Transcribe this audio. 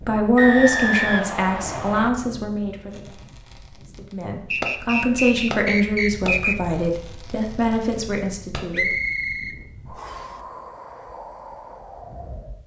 By War Risk Insurance Acts, allowances were made for the death of men. Compensation for injuries was provided. Death benefits were instituted.